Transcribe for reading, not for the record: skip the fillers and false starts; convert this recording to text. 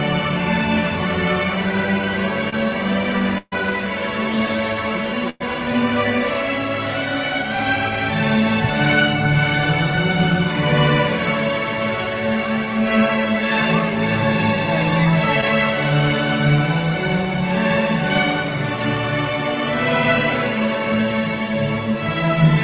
(no speech)